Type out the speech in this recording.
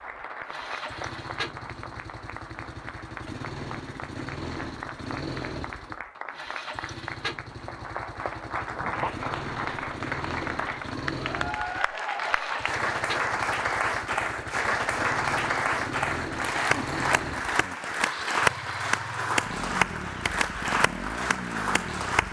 (no speech)